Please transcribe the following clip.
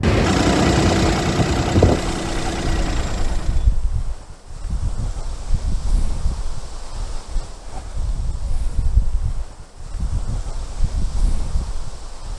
(no speech)